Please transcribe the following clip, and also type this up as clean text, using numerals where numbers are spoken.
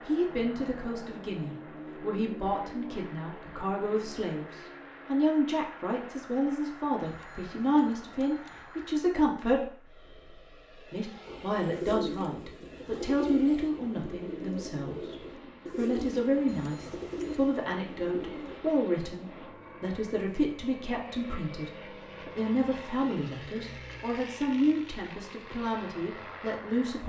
He had been to the coast of Guinea, where he bought and kidnapped a cargo of slaves. And young Jack writes as well as his father. Pretty nigh, Mr. Finn, which is a comfort." Miss Violet does write, but tells me little or nothing themselves. Her letters are very nice, full of anecdote, well written, letters that are fit to be kept and printed, but they are never family letters, or had some new tempest of calamity let loose upon